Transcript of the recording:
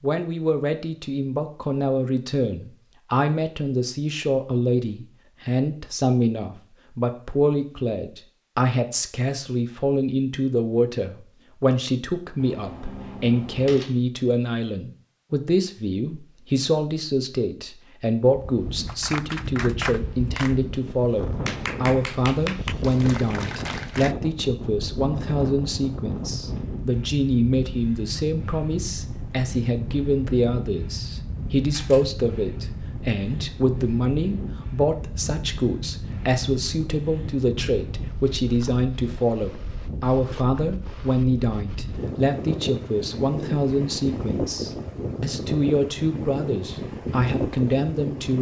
When we were ready to embark on our return, I met on the seashore a lady, handsome enough, but poorly clad. I had scarcely fallen into the water when she took me up and carried me to an island. With this view, he sold his estate and bought goods suited to the trade intended to follow. Our father, when he died, left each of us 1,000 sequins. The genie made him the same promise as he had given the others. He disposed of it, and with the money bought such goods as were suitable to the trade which he designed to follow. Our father, when he died, left each of us 1,000 sequins. As to your 2 brothers, I have condemned them to